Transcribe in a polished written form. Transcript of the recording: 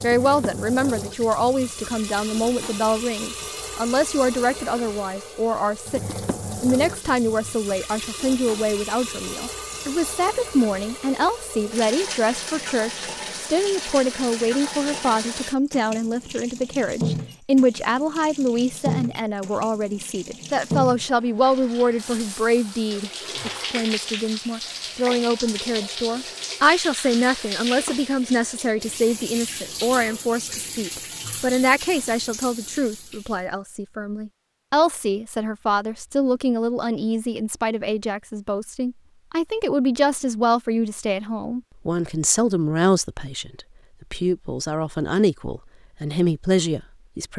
Very well then, remember that you are always to come down the moment the bell rings, unless you are directed otherwise, or are sick. And the next time you are so late, I shall send you away without your meal. It was Sabbath morning, and Elsie, ready, dressed for church, stood in the portico waiting for her father to come down and lift her into the carriage, in which Adelheid, Louisa, and Enna were already seated. "That fellow shall be well rewarded for his brave deed," exclaimed Mr. Dinsmore, throwing open the carriage door. "I shall say nothing, unless it becomes necessary to save the innocent, or I am forced to speak. But in that case I shall tell the truth," replied Elsie firmly. "Elsie," said her father, still looking a little uneasy in spite of Ajax's boasting, "I think it would be just as well for you to stay at home." "One can seldom rouse the patient. The pupils are often unequal, and hemiplegia is